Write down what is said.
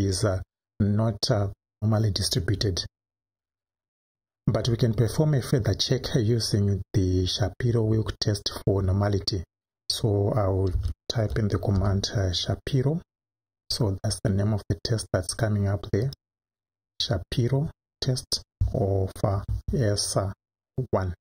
is not normally distributed. But we can perform a further check using the Shapiro-Wilk test for normality. So I will type in the command Shapiro. So that's the name of the test that's coming up there. Shapiro test of S1.